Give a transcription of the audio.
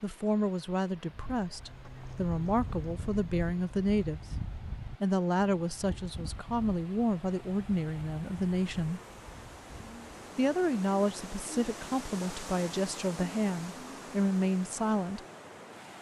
The former was rather depressed than remarkable for the bearing of the natives, and the latter was such as was commonly worn by the ordinary men of the nation. The other acknowledged the pacific compliment by a gesture of the hand, and remained silent.